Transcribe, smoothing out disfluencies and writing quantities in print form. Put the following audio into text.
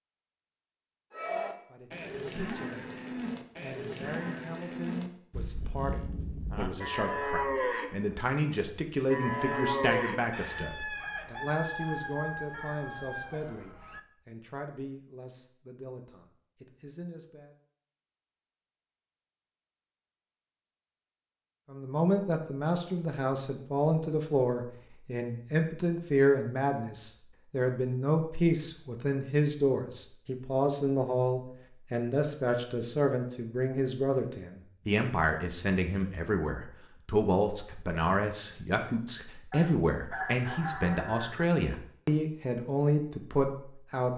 But in the kitchen, and Mary Hamilton was part of. There was a sharp crack, and the tiny gesticulating figure staggered back a step. At last he was going to apply himself steadily and try to be less the dilettante. It isn't as bad. From the moment that the master of the house had fallen to the floor in impotent fear and madness, there had been no peace within his doors. He paused in the hall and despatched a servant to bring his brother to him. The Empire is sending him everywhere. Tobolsk, Benares, Yakutsk, everywhere. And he's been to Australia. He had only to put out